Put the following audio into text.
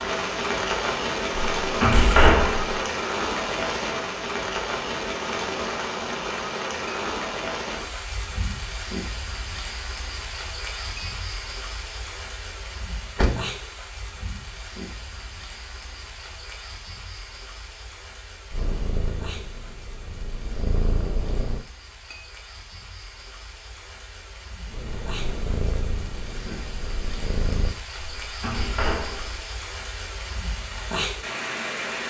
(no speech)